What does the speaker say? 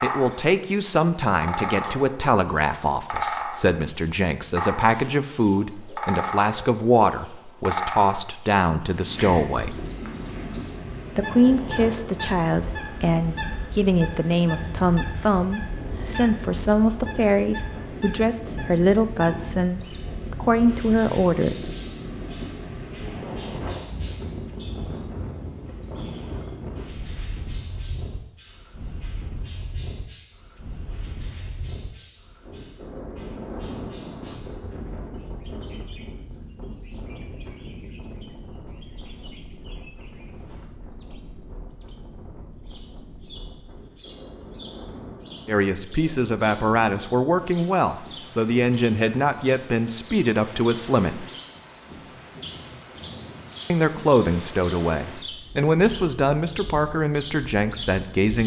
"It will take you some time to get to a telegraph office," said Mr. Jenks as a package of food and a flask of water was tossed down to the stowaway. The Queen kissed the child and, giving it the name of Tom Thumb, sent for some of the fairies, who dressed her little godson according to her orders. Various pieces of apparatus were working well, though the engine had not yet been speeded up to its limit. Their clothing stowed away, and when this was done, Mr. Parker and Mr. Jenks sat gazing